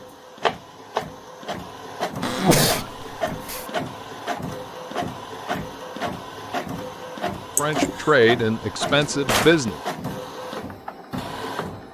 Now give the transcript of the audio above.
French trade an expensive business.